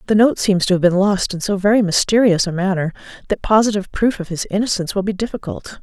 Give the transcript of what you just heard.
The note seems to have been lost in so very mysterious a manner that positive proof of his innocence will be difficult.